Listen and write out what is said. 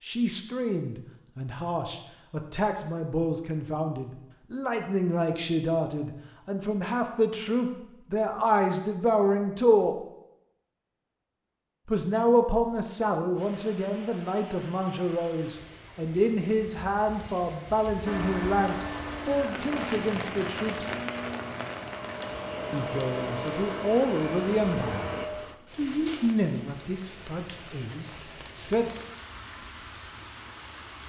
She screamed, and harsh attacked my bulls confounded. Lightning like she darted, and from half the troop their eyes devouring tore. 'Twas now upon the saddle once again the Knight of Mancha rose, and in his hand far balancing his lance, full tilt against the troops' curiosity all over the empire. "Do you know what this fudge is?" said